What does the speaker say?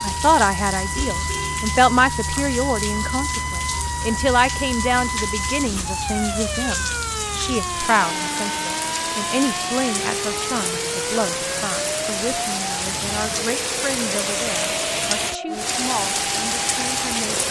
I thought I had ideals and felt my superiority in consequence, until I came down to the beginnings of things with them. She is proud and sensitive, and any fling at her turn is a blow to her. The wishing now is that our great friends over there are too small to understand her nature.